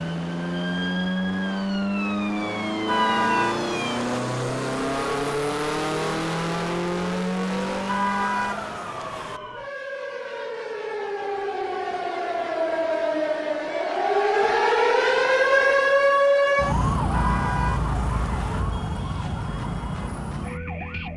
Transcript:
(no speech)